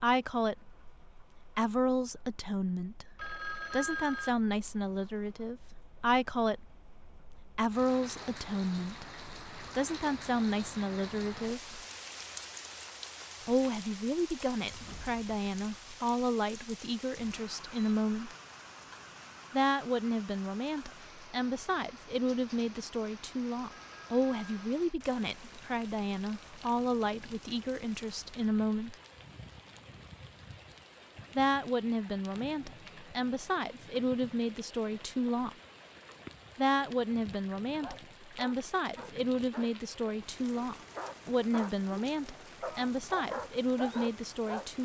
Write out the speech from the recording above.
I call it Averil's Atonement. Doesn't that sound nice and alliterative? I call it Averil's Atonement. Doesn't that sound nice and alliterative? Oh, have you really begun it? Cried Diana, all alight with eager interest in a moment. That wouldn't have been romantic, and besides, it would have made the story too long. Oh, have you really begun it? Cried Diana, all alight with eager interest in a moment. That wouldn't have been romantic, and besides, it would have made the story too long. That wouldn't have been romantic, and besides, it would have made the story too long. Wouldn't have been romantic, and besides, it would have made the story too